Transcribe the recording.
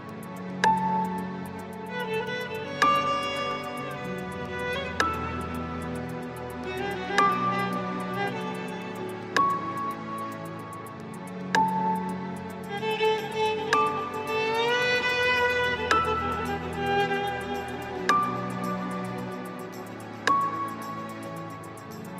(no speech)